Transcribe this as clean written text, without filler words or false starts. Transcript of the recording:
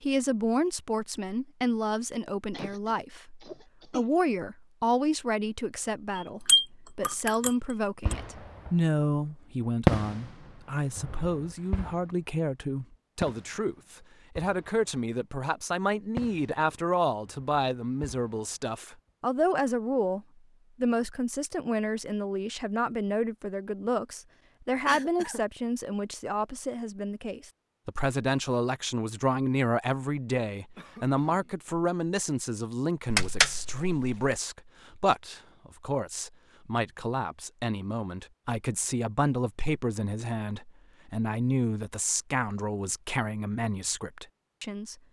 He is a born sportsman and loves an open-air life. A warrior, always ready to accept battle, but seldom provoking it. No, he went on. I suppose you'd hardly care to. Tell the truth. It had occurred to me that perhaps I might need, after all, to buy the miserable stuff. Although, as a rule, the most consistent winners in the leash have not been noted for their good looks, there have been exceptions in which the opposite has been the case. The presidential election was drawing nearer every day, and the market for reminiscences of Lincoln was extremely brisk, but, of course, might collapse any moment. I could see a bundle of papers in his hand, and I knew that the scoundrel was carrying a manuscript.